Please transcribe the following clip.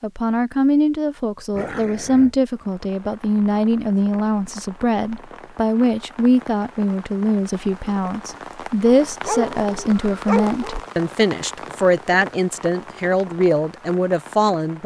Upon our coming into the forecastle, there was some difficulty about the uniting of the allowances of bread, by which we thought we were to lose a few pounds. This set us into a ferment. And finished, for at that instant Harold reeled and would have fallen,